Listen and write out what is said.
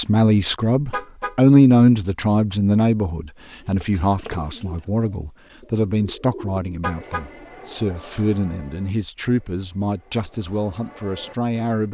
smelly scrub, only known to the tribes in the neighbourhood and a few half-castes like Warrigal that have been stock riding about them. Sir Ferdinand and his troopers might just as well hunt for a stray Arab